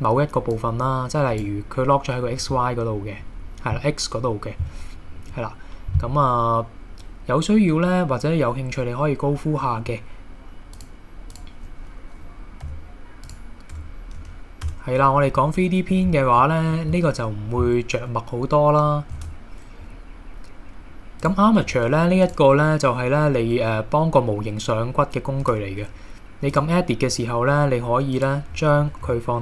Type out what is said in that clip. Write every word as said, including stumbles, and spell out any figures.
某一個部分啦，即係例如佢 lock 咗喺個 X Y 嗰度嘅，係啦 X 嗰度嘅，係啦。咁啊有需要咧或者有興趣，你可以高呼下嘅。係啦，我哋講 three D 編嘅話咧，呢、這個就唔會着墨好多啦。咁 Armature 咧呢一、這個咧就係、是、咧你誒、呃、幫個模型上骨嘅工具嚟嘅。你撳 Edit 嘅時候咧，你可以咧將佢放